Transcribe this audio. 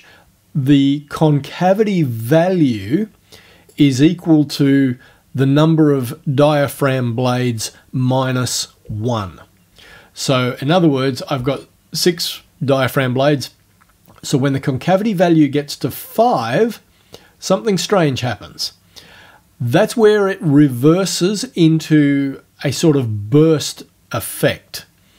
the concavity value is equal to the number of diaphragm blades minus 1. So in other words, I've got 6 diaphragm blades. So when the concavity value gets to 5, something strange happens. That's where it reverses into a sort of burst effect.